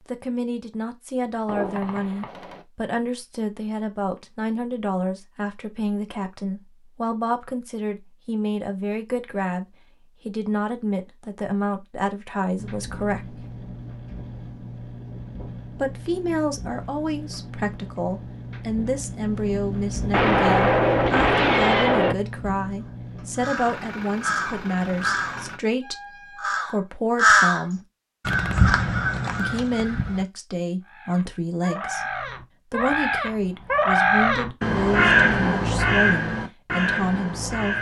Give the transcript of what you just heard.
The committee did not see $1 of their money, but understood they had about $900 after paying the captain. While Bob considered he made a very good grab, he did not admit that the amount advertised was correct. But females are always practical, and this embryo Miss Nightingale, after having a good cry, set about at once to put matters straight for poor Tom, and came in next day on 3 legs. The one he carried was wounded, bruised, and much swollen, and Tom himself